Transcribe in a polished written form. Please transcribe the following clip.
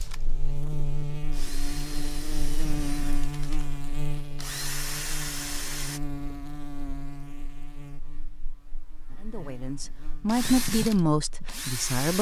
And the Waylands might not be the most desirable